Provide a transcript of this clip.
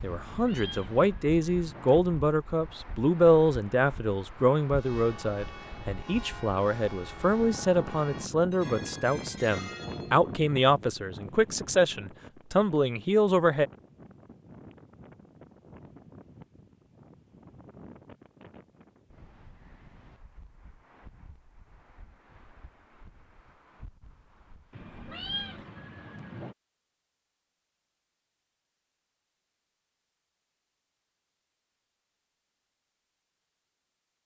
There were hundreds of white daisies, golden buttercups, bluebells, and daffodils growing by the roadside, and each flower head was firmly set upon its slender but stout stem. Out came the officers in quick succession, tumbling heels over head.